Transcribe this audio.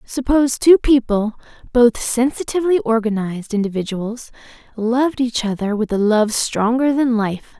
Suppose two people, both sensitively organized individuals, loved each other with a love stronger than life.